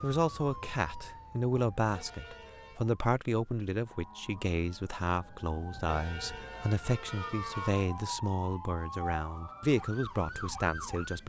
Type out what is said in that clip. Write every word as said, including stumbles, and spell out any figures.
There was also a cat in a willow basket, from the partly opened lid of which she gazed with half-closed eyes, and affectionately surveyed the small birds around. The vehicle was brought to a standstill just